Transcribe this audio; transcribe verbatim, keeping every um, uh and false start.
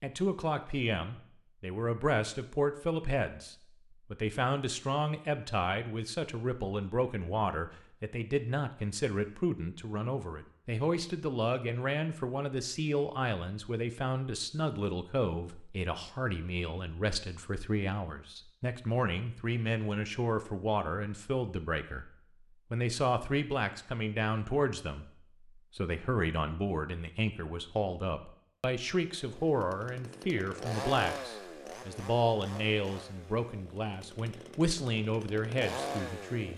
At two o'clock p m, they were abreast of Port Phillip Heads, but they found a strong ebb tide with such a ripple and broken water that they did not consider it prudent to run over it. They hoisted the lug and ran for one of the Seal Islands, where they found a snug little cove, ate a hearty meal, and rested for three hours. Next morning, three men went ashore for water and filled the breaker, when they saw three blacks coming down towards them. So they hurried on board, and the anchor was hauled up. By shrieks of horror and fear from the blacks, as the ball and nails and broken glass went whistling over their heads through the trees.